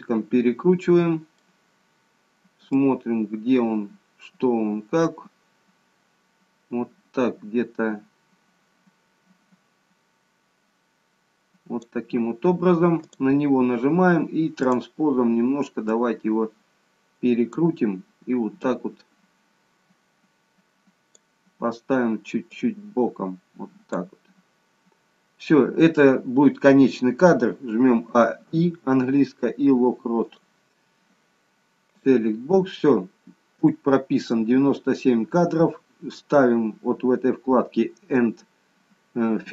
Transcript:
перекручиваем, смотрим, где он, что он, как. Вот так, где-то вот таким вот образом. На него нажимаем и транспозом немножко давайте его перекрутим. И вот так вот поставим чуть-чуть боком. Вот так вот. Все, это будет конечный кадр. Жмем AI английское и Lock Rod. Select Box. Все. Путь прописан 97 кадров. Ставим вот в этой вкладке End